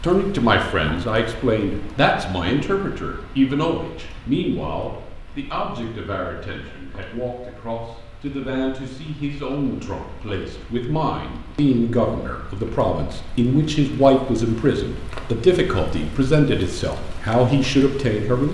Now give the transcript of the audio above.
Turning to my friends, I explained, "That's my interpreter, Ivanovich." Meanwhile, the object of our attention had walked across to the van to see his own trunk placed with mine, being governor of the province in which his wife was imprisoned. The difficulty presented itself, how he should obtain her release.